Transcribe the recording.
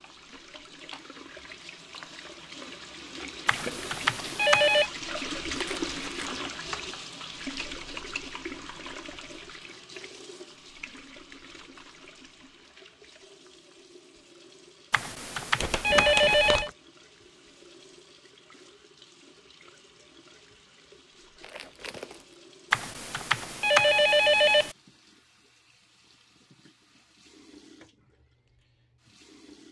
(no speech)